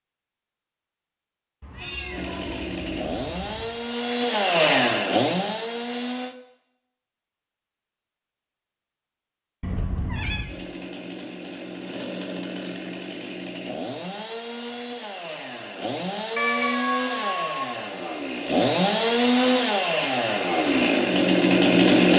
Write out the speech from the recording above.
(no speech)